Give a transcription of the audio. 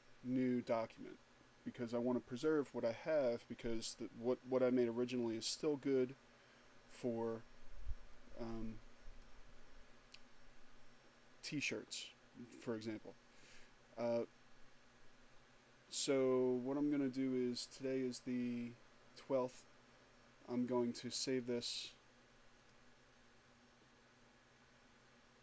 new document, because I want to preserve what I have, because what I made originally is still good for t-shirts, for example. So what I'm going to do is, today is the 12th, I'm going to save this